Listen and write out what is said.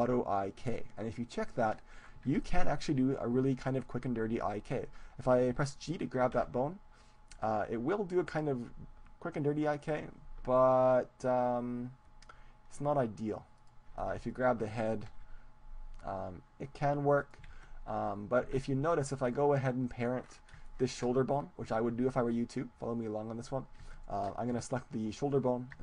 auto IK. And if you check that, you can actually do a really kind of quick and dirty IK. If I press G to grab that bone, it will do a kind of quick and dirty IK, but it's not ideal. If you grab the head, it can work, but if you notice, if I go ahead and parent this shoulder bone, which I would do if I were you too, follow me along on this one, I'm going to select the shoulder bone,